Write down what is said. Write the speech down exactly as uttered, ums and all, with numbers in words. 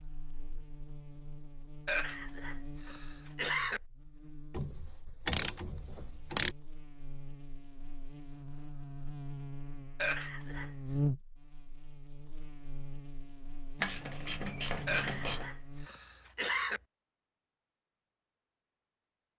(no speech)